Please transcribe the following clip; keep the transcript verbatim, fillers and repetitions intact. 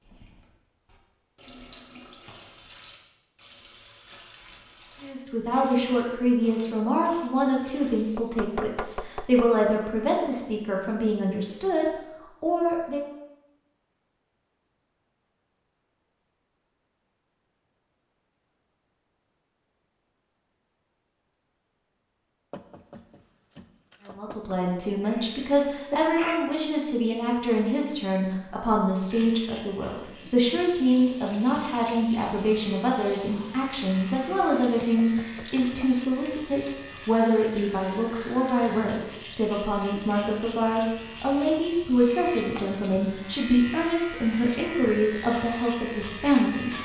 Used without a short previous remark, one of two things will take place. They will either prevent the speaker from being understood, or they multiplied too much because everyone wishes to be an actor in his turn upon the stage of the world. The surest means of not having the approbation of others in actions as well as other things is to solicit it, whether it be by looks or by words. To give upon this mark of regard, a lady who addresses a gentleman should be earnest in her inquiries of the health of his family,